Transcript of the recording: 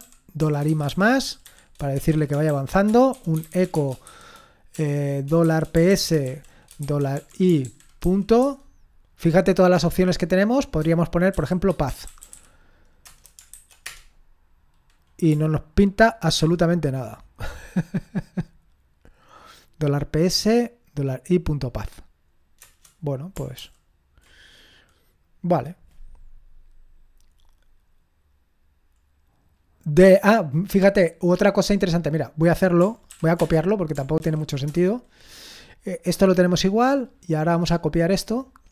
$i++, para decirle que vaya avanzando, un eco $PS, $i, punto. Fíjate todas las opciones que tenemos, podríamos poner, por ejemplo, paz. Y no nos pinta absolutamente nada. $PS, $i, punto, paz. Bueno, pues... Vale. Fíjate, otra cosa interesante. Mira, voy a hacerlo, voy a copiarlo porque tampoco tiene mucho sentido. Esto lo tenemos igual y ahora vamos a copiar esto